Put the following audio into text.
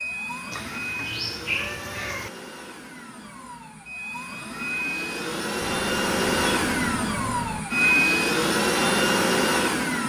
(no speech)